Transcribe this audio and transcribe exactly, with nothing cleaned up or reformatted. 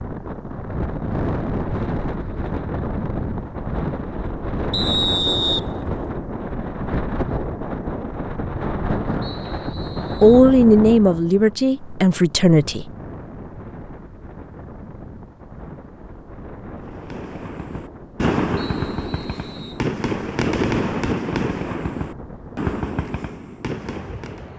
all in the name of liberty and fraternity.